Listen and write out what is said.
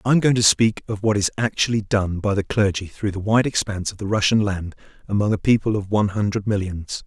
I'm going to speak of what is actually done by the clergy through the wide expanse of the Russian land among a people of 100 millions.